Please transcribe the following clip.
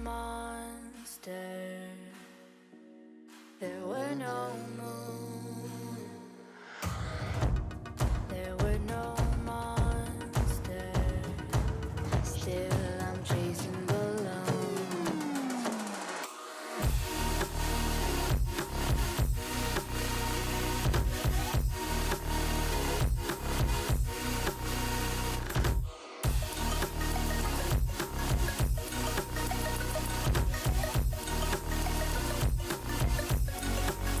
monster. There were no moons, there were no monsters. Still I'm chasing balloons.